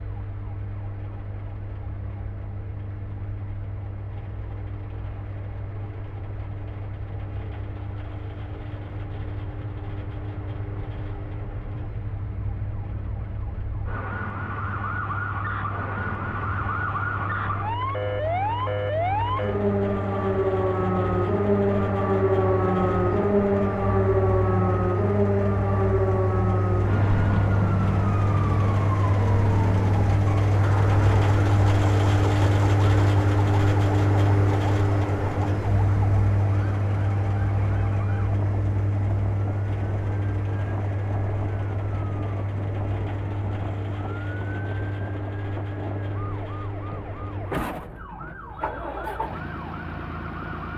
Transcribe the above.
(no speech)